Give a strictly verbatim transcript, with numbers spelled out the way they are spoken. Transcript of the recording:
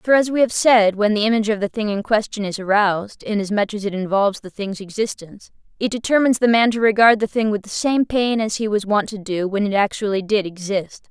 For as we have said, when the image of the thing in question is aroused, inasmuch as it involves the thing's existence, it determines the man to regard the thing with the same pain as he was wont to do when it actually did exist.